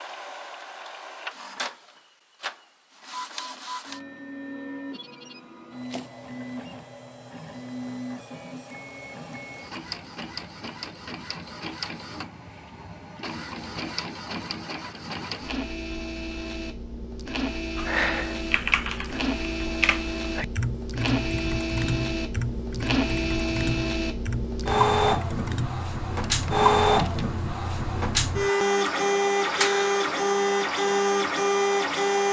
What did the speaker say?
(no speech)